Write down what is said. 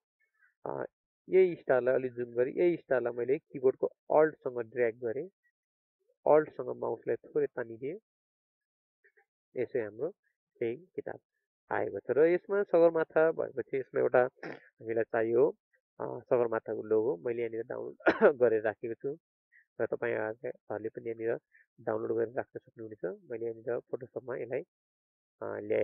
यही स्टारलाई अलि जुम गरी यही स्टारलाई मैले किबोर्डको अल्टसँग ड्र्याग गरेँ, अल्टसँग माउसलाई थोरै तानिदिएँ। यसै हाम्रो केही किताब आएको छ र यसमा सगरमाथा भएपछि यसमा एउटा हामीलाई चाहियो सगरमाथाको लोगो। मैले यहाँनिर डाउनलोड गरेर राखेको छु र तपाईहरुले पनि यहाँनिर डाउनलोड गरेर राख्न सक्नुहुनेछ। मैले यहाँनिर फोटोसपमा यसलाई ल्याएँ।